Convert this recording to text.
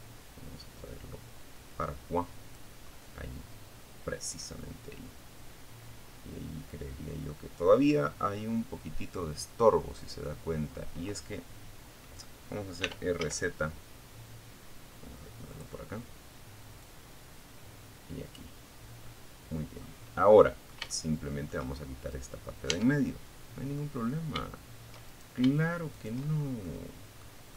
Vamos a traerlo para acá. Ahí, precisamente ahí. Y ahí creería yo que todavía hay un poquitito de estorbo, si se da cuenta. Y es que vamos a hacer RZ. Vamos a ponerlo por acá. Y aquí. Muy bien. Ahora, simplemente vamos a quitar esta parte de en medio. No hay ningún problema. Claro que no.